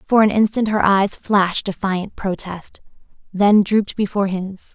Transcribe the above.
For an instant her eyes flashed defiant protest, then drooped before his.